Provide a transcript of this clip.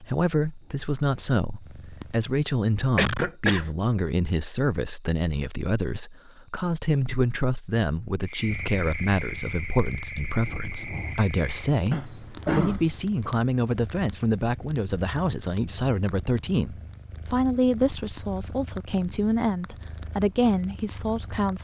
However, this was not so, as Rachel and Tom, being longer in his service than any of the others, caused him to entrust them with the chief care of matters of importance and preference. I dare say, but he'd be seen climbing over the fence from the back windows of the houses on each side of number 13. Finally, this resource also came to an end, and again he sought counsel